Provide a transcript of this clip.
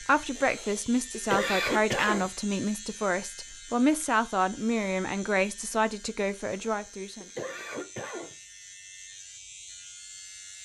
After breakfast, Mr. Southard carried Anne off to meet Mr. Forrest, while Miss Southard, Miriam and Grace decided to go for a drive through Central.